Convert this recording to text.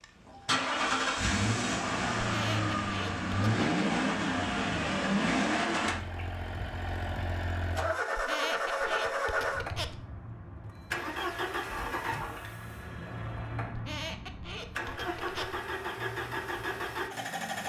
(no speech)